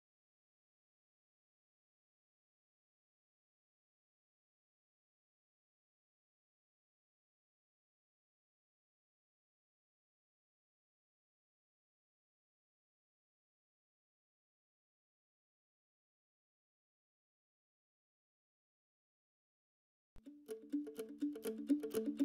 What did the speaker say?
(no speech)